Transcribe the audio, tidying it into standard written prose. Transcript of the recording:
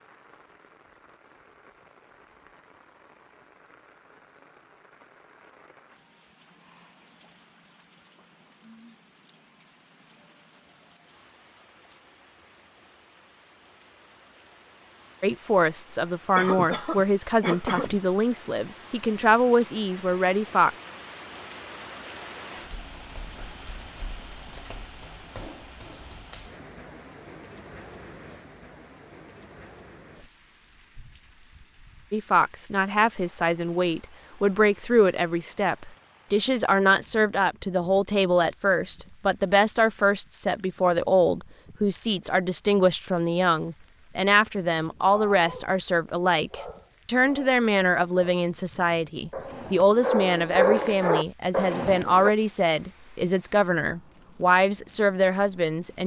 Great forests of the far north, where his cousin Tufty the Lynx lives. He can travel with ease where Reddy Fox not half his size and weight, would break through at every step. Dishes are not served up to the whole table at first, but the best are first set before the old, whose seats are distinguished from the young, and after them all the rest are served alike. Turn to their manner of living in society. The oldest man of every family, as has been already said, is its governor. Wives serve their husbands, and